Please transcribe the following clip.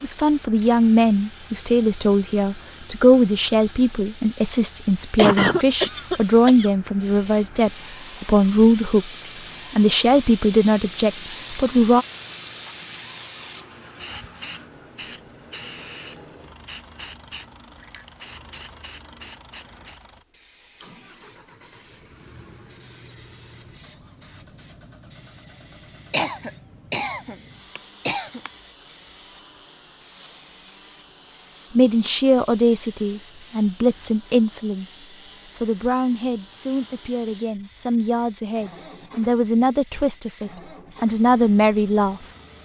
It was fun for the young men, whose tale is told here, to go with the Shell people and assist in spearing fish or drawing them from the river's depths upon rude hooks. And the Shell people did not object, but were made in sheer audacity and blitzen insolence, for the brown head soon appeared again some yards ahead, and there was another twist of it, and another merry laugh.